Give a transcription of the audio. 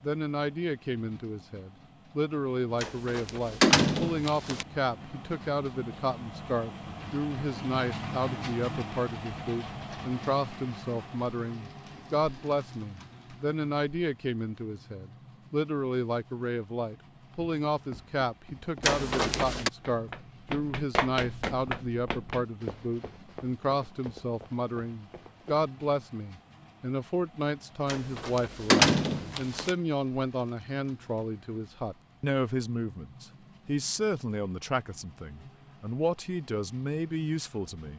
Then an idea came into his head, literally like a ray of light. Pulling off his cap, he took out of it a cotton scarf, drew his knife out of the upper part of his boot, and crossed himself, muttering, "God bless me." Then an idea came into his head, literally like a ray of light. Pulling off his cap, he took out of it a cotton scarf, drew his knife out of the upper part of his boot, and crossed himself, muttering, "God bless me." In a fortnight's time his wife arrived, and Semyon went on a hand trolley to his hut. Know of his movements. He's certainly on the track of something, and what he does may be useful to me.